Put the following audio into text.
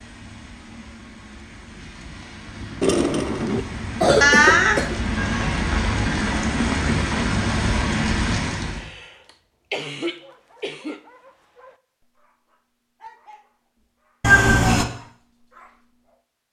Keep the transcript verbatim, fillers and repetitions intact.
(no speech)